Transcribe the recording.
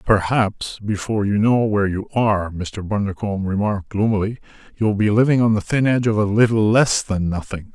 "Perhaps, before you know where you are," Mr. Bundercombe remarked gloomily, "you'll be living on the thin edge of a little less than nothing."